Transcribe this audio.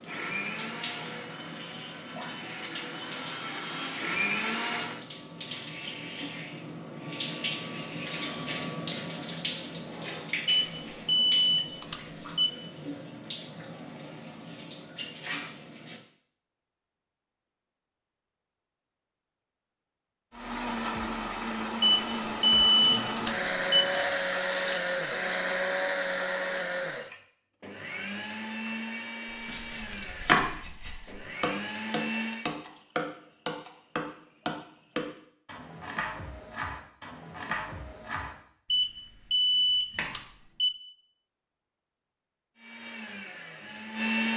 (no speech)